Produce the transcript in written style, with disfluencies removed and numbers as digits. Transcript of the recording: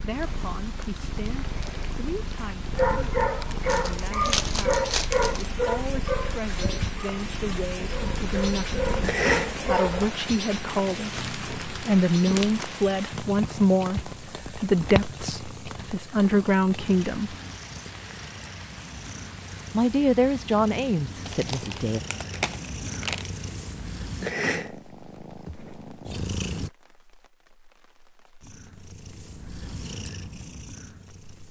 Thereupon he stared 3 times through the magic cloud with all its treasures vanished away into the nothingness out of which he had called it, and the gnome fled once more to the depths of his underground kingdom. "My dear, there is John Eames," said Mrs. Dale.